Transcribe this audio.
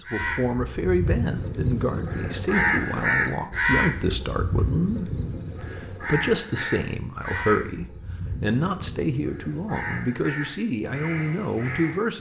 will form a fairy band and guard me safely while I walk throughout this dark woodland. But just the same, I'll hurry, and not stay here too long, because you see, I only know 2 verses.